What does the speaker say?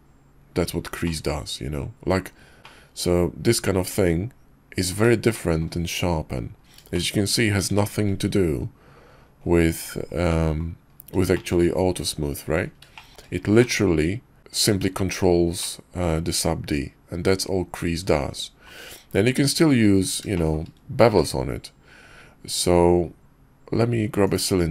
That's what crease does, you know. Like, so this kind of thing is very different than sharpen. As you can see, it has nothing to do with actually auto smooth, right? It literally simply controls the sub D, and that's all crease does. Then you can still use, you know, bevels on it. So let me grab a cylinder.